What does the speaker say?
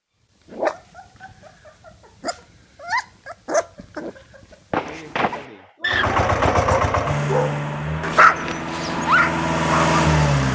(no speech)